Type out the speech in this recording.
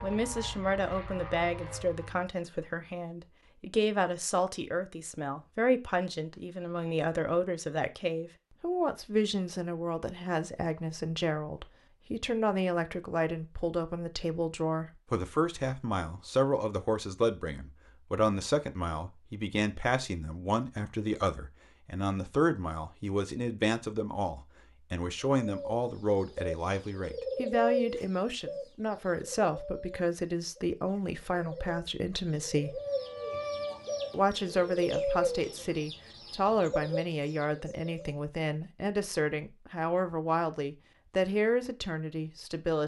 When Mrs. Shimerda opened the bag and stirred the contents with her hand, it gave out a salty, earthy smell, very pungent even among the other odors of that cave. Who wants visions in a world that has Agnes and Gerald? He turned on the electric light and pulled open the table drawer. For the first half-mile, several of the horses led Brigham, but on the second mile he began passing them one after the other, and on the third mile he was in advance of them all, and was showing them all the road at a lively rate. He valued emotion, not for itself, but because it is the only final path to intimacy. Watches over the apostate city, taller by many a yard than anything within, and asserting, however wildly, that here is eternity, stability,